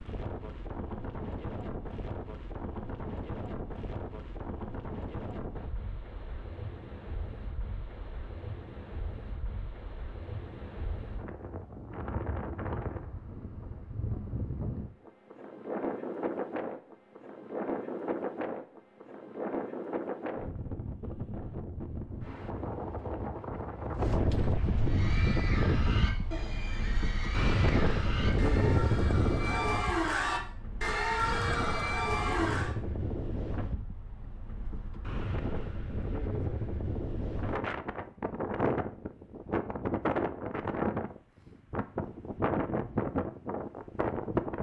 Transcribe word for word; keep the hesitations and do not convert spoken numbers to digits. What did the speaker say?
(no speech)